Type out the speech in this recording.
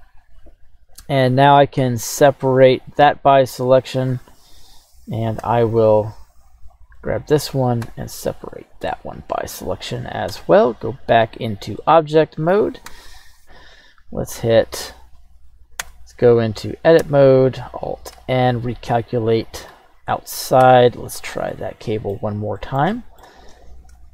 And now I can separate that by selection, and I will grab this one and separate that one by selection as well. Go back into object mode. Let's go into edit mode, Alt and recalculate outside. Let's try that cable one more time.